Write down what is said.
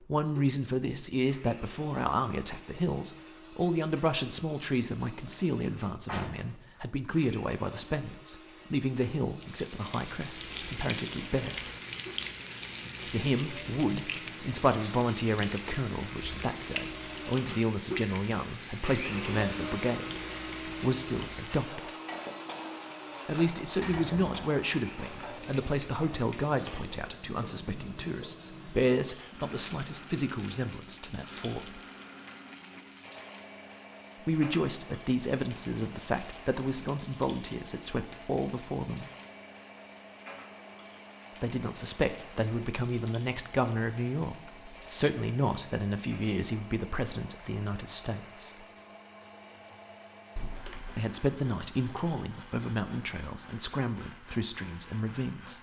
One reason for this is that before our army attacked the hills, all the underbrush and small trees that might conceal the advance of our men had been cleared away by the Spaniards, leaving the hill, except for the high crest, comparatively bare. To him, Wood, in spite of his volunteer rank of colonel, which that day, owing to the illness of General Young, had placed him in command of the brigade, was still a doctor. At least, it certainly was not where it should have been, and the place the hotel guides point out to unsuspecting tourists bears not the slightest physical resemblance to that fort. We rejoiced at these evidences of the fact that the Wisconsin volunteers had swept all before them. They did not suspect that he would become even the next governor of New York. Certainly not that in a few years he would be the President of the United States. They had spent the night in crawling over mountain trails and scrambling through streams and ravines.